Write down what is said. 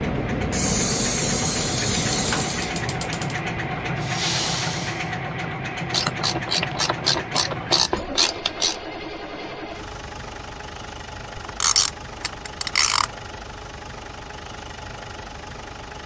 (no speech)